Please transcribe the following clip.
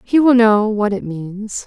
He will know what it means.